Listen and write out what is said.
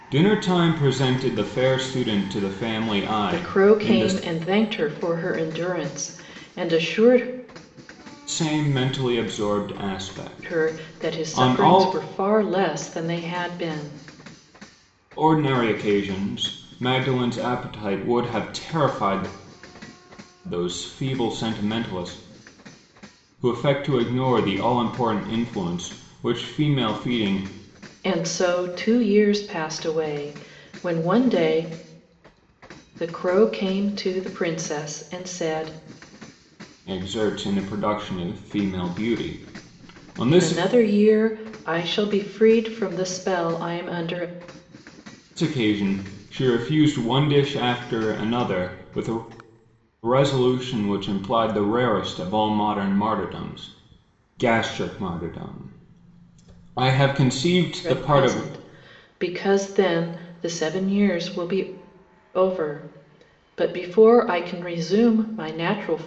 Dinner time presented the fair student to the family eye. The crow came and thanked her for her endurance, and assured her same mentally absorbed aspect her that his sufferings were far less than they had been. Ordinary occasions, Magdalen's appetite would have terrified those feeble sentimentalists who affect to ignore the all-important influence which female feeding. And so 2 years passed away, when one day the crow came to the princess and said, exerts in the production of female beauty. In another year I shall be freed from the spell I am under. On this occasion, she refused one dish after another with a resolution which implied the rarest of all modern martyrdoms, gastric martyrdom. I have conceived the part of... because then the 7 years will be over. But before I can resume my natural